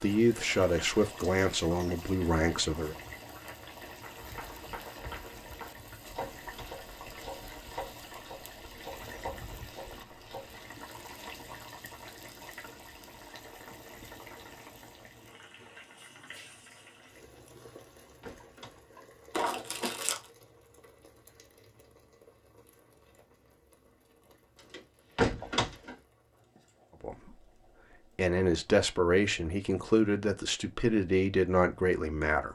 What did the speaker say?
The youth shot a swift glance along the blue ranks of their and in his desperation he concluded that the stupidity did not greatly matter.